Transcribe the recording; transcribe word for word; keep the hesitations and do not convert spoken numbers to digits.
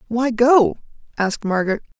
"Why go?" asked Margaret.